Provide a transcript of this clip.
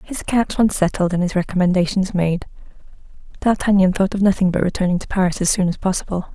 His accounts once settled and his recommendations made, D'Artagnan thought of nothing but returning to Paris as soon as possible.